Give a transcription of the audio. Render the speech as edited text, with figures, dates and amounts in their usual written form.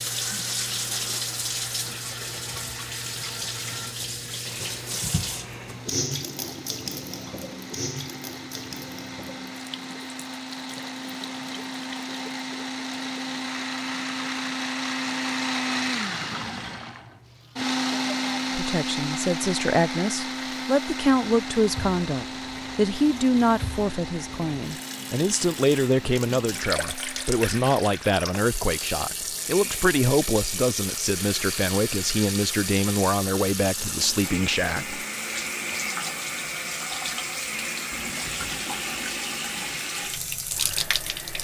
Protection, said Sister Agnes. Let the Count look to his conduct, that he do not forfeit his claim. An instant later there came another tremor, but it was not like that of an earthquake shock. It looked pretty hopeless, doesn't it, said Mr. Fenwick, as he and Mr. Damon were on their way back to the sleeping shack.